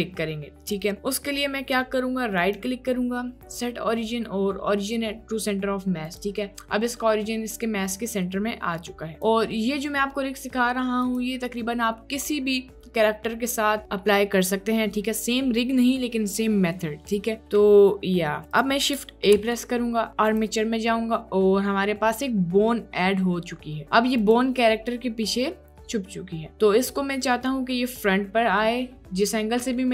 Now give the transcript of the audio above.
Click करेंगे। ठीक है, उसके लिए मैं क्या करूंगा, राइट क्लिक करूंगा, सेट ओरिजिन और origin at to centre of mash. ठीक है, अब इसका ओरिजिन इसके मैश के सेंटर में आ चुका है। और ये जो मैं आपको रिग सिखा रहा हूँ ये तकरीबन आप किसी भी कैरेक्टर के साथ अप्लाई कर सकते हैं। ठीक है, सेम रिग नहीं लेकिन सेम मेथड। ठीक है, तो या अब मैं शिफ्ट ए प्रेस करूंगा, आर्मेचर में जाऊंगा और हमारे पास एक बोन ऐड हो चुकी है। अब ये बोन कैरेक्टर के पीछे छुप चुकी है, तो इसको मैं चाहता हूँ कि ये फ्रंट पर आए, जिस एंगल से भी